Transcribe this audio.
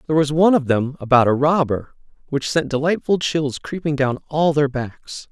There was one of them about a robber, which sent delightful chills creeping down all their backs.